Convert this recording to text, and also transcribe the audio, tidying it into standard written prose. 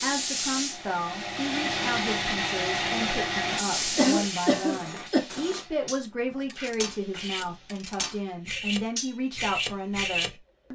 As the crumbs fell, he reached out his pincers and picked them up one by one. Each bit was gravely carried to his mouth and tucked in, and then he reached out for another.